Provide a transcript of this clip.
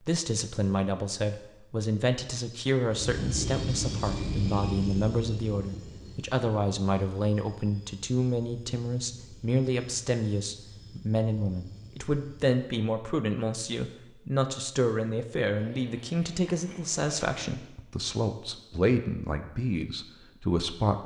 This discipline, my noble said, was invented to secure a certain stoutness of heart and body in the members of the order, which otherwise might have lain open to too many timorous, merely abstemious men and women. It would then be more prudent, monsieur, not to stir in the affair and leave the king to take his little satisfaction. The sloats, laden like bees, to a spot